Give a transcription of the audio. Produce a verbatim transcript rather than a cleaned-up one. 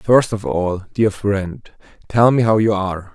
First of all, dear friend, tell me how you are.